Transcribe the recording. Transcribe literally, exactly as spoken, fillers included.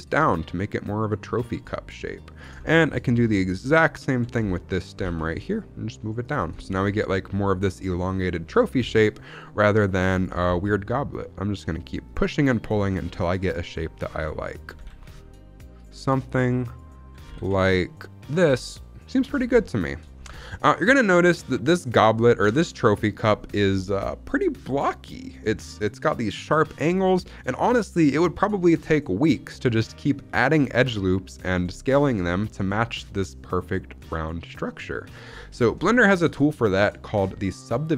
down to make it more of a trophy cup shape. And I can do the exact same thing with this stem right here and just move it down. So now we get like more of this elongated trophy shape rather than a weird goblet. I'm just going to keep pushing and pulling until I get a shape that I like. Something like this seems pretty good to me. Uh, you're gonna notice that this goblet or this trophy cup is uh, pretty blocky. It's it's got these sharp angles, and honestly, it would probably take weeks to just keep adding edge loops and scaling them to match this perfect round structure. So Blender has a tool for that called the subdivision